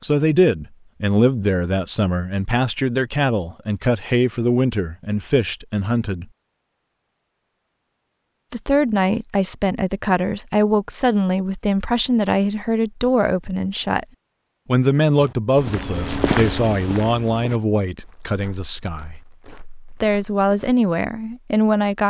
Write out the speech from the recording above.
So they did, and lived there that summer, and pastured their cattle, and cut hay for the winter, and fished and hunted. The third night I spent at the Cutters, I awoke suddenly with the impression that I had heard a door open and shut. When the men looked above the cliff, they saw a long line of white cutting the sky. There as well as anywhere, and when I got